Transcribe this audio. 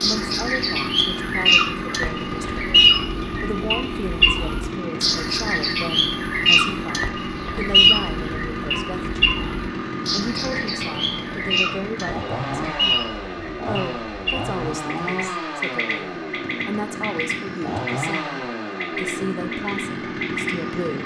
amongst other thoughts which crowded into the brain of Mr. Percy, were the warm feelings he had experienced toward Charlotte when, as he thought, he lay dying in the Newcoast refugee, and he told himself that they were very right thoughts. "Oh, that's always the case," said the lawyer, "and that's always for you to decide. The sea lay placid, the steel blue,